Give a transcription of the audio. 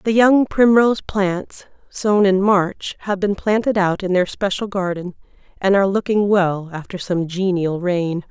The young primrose plants, sown in March, have been planted out in their special garden and are looking well after some genial rain.